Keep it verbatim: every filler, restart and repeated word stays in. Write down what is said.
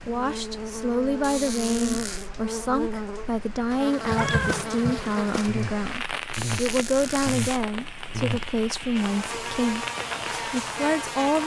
washed slowly by the rain, or sunk by the dying out of the steam power underground. It will go down again to the place from whence it came. It floods all